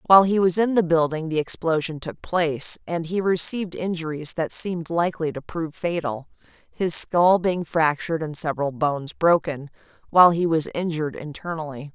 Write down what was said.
While he was in the building, the explosion took place, and he received injuries that seemed likely to prove fatal, his skull being fractured and several bones broken, while he was injured internally.